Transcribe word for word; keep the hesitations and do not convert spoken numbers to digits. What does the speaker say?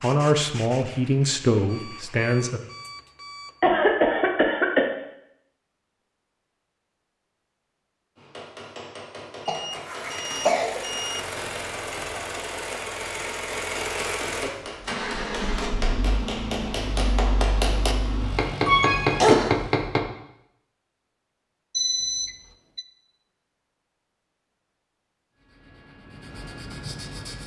On our small heating stove stands a